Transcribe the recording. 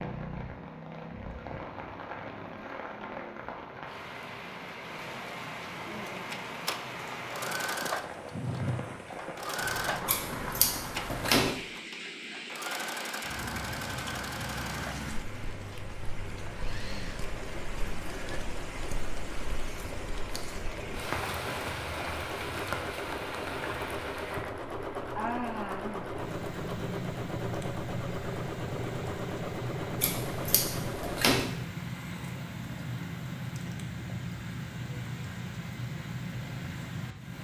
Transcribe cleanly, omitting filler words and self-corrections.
(no speech)